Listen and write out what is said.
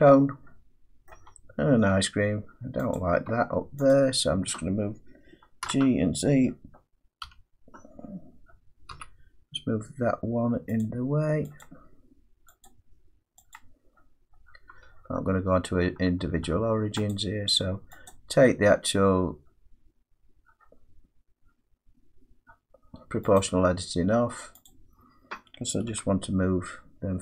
cone and an ice cream. I don't like that up there, so I'm just going to move G and Z. Let's move that one in the way. I'm going to go on to individual origins here, so take the actual proportional editing off, because I just want to move them